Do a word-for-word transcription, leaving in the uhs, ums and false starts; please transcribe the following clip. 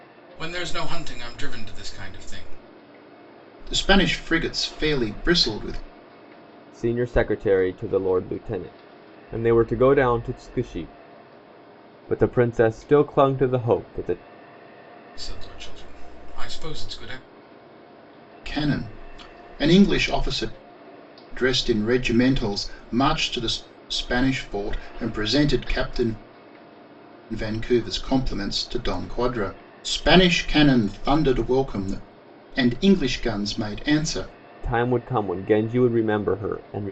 When there's no hunting, I'm driven to this kind of thing. The Spanish frigates fairly bristled with Senior Secretary to the Lord Lieutenant, and they were to go down to Tsukushi. But the princess still clung to the hope that the sons are children. I suppose it's good. Cannon. An English officer dressed in regimentals marched to the Spanish fort and presented Captain Vancouver's compliments to Don Quadra. Spanish cannon thundered a welcome, and English guns made answer. Time would come when Genji would remember her and